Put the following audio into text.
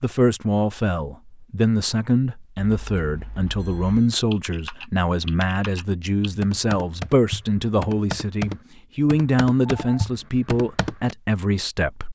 The first wall fell, then the second and the third, until the Roman soldiers, now as mad as the Jews themselves, burst into the holy city, hewing down the defenseless people at every step.